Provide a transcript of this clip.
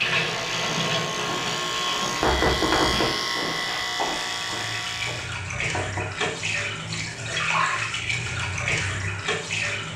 (no speech)